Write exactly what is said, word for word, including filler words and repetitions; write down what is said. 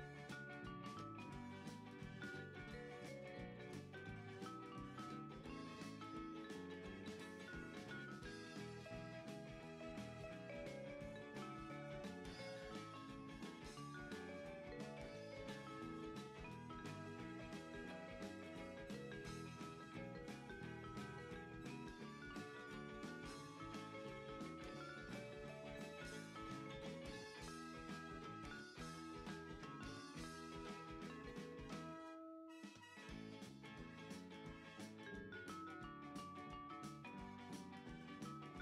(no speech)